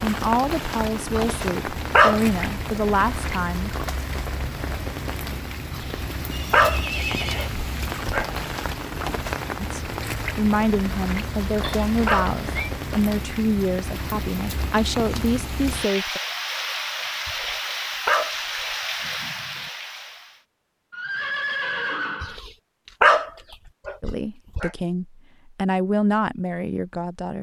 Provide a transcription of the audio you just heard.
When all the palace will asleep, Serena, for the last time, reminding him of their former vows and their 2 years of happiness. I shall at least be safe. The king, and I will not marry your goddaughter.